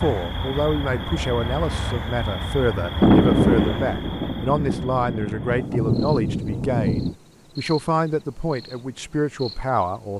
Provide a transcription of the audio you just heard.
For, although we may push our analysis of matter further and ever further back, and on this line there is a great deal of knowledge to be gained, we shall find that the point at which spiritual power, or